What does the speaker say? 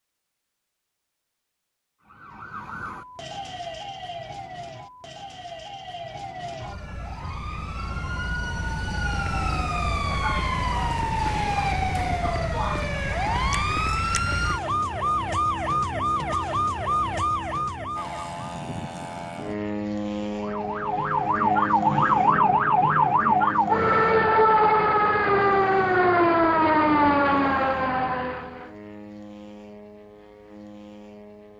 (no speech)